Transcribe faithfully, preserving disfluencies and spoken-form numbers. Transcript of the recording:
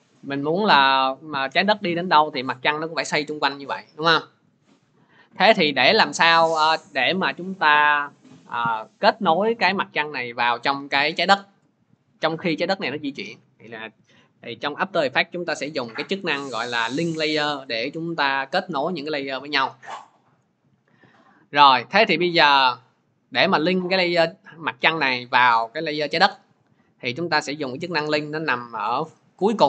Mình muốn là mà trái đất đi đến đâu thì mặt trăng nó cũng phải xoay chung quanh như vậy, đúng không? Thế thì để làm sao để mà chúng ta à, kết nối cái mặt trăng này vào trong cái trái đất trong khi trái đất này nó di chuyển, thì là thì trong After Effects chúng ta sẽ dùng cái chức năng gọi là link layer để chúng ta kết nối những cái layer với nhau. Rồi, thế thì bây giờ để mà link cái layer mặt trăng này vào cái layer trái đất thì chúng ta sẽ dùng cái chức năng link, nó nằm ở cuối cùng